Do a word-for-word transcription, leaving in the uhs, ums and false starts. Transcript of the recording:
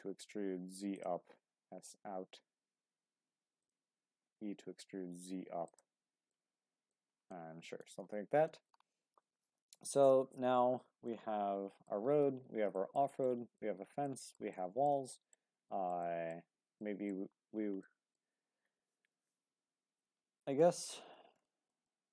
to extrude, Z up, S out, E to extrude, Z up, and sure, something like that. So now we have our road, we have our off-road, we have a fence, we have walls. Uh, maybe we, I guess